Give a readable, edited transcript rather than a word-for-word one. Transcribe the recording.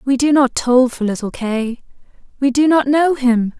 We do not toll for little Kay. We do not know him.